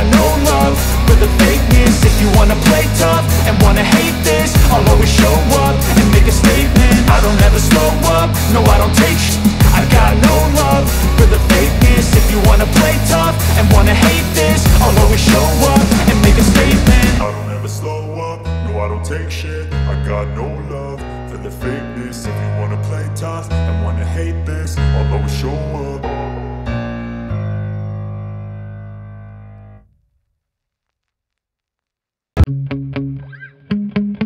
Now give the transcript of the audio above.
No love for the fakeness. If you wanna play tough and wanna hate this, I'll always show up and make a statement. I don't ever slow up, no I don't take shit. I got no love for the fakeness. If you wanna play tough and wanna hate this, I'll always show up and make a statement. I don't ever slow up, no I don't take shit. I got no love for the fakeness. If you wanna play tough and wanna hate this, I'll always show up.